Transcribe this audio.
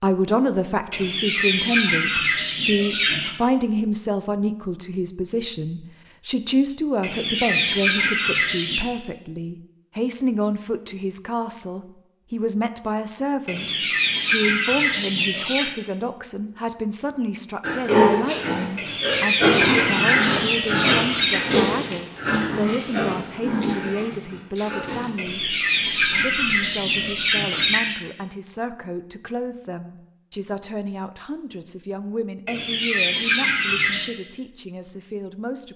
I would honor the factory superintendent who, finding himself unequal to his position, should choose to work at the bench where he could succeed perfectly. Hastening on foot to his castle, he was met by a servant, who informed him his horses and oxen had been suddenly struck dead by lightning, and that his fowls had all been stung to death by adders. So Isumbras hastened to the aid of his beloved family, stripping himself of his scarlet mantle and his surcoat to clothe them. Are turning out hundreds of young women every year who naturally consider teaching as the field most